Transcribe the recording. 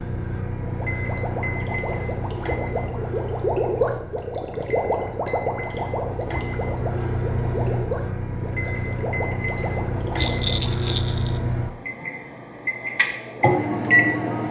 (no speech)